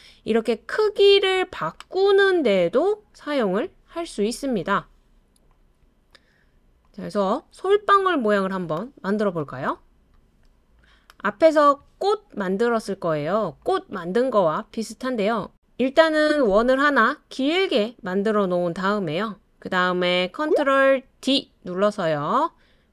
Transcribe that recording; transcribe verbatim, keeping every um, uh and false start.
이렇게 크기를 바꾸는 데에도 사용을 할 수 있습니다. 자, 그래서 솔방울 모양을 한번 만들어 볼까요? 앞에서 꽃 만들었을 거예요. 꽃 만든 거와 비슷한데요. 일단은 원을 하나 길게 만들어 놓은 다음에요. 그 다음에 컨트롤 디 눌러서요.